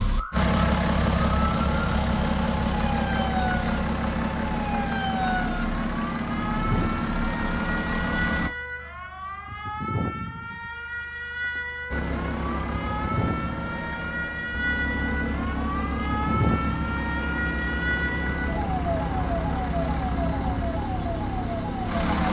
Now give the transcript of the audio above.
(no speech)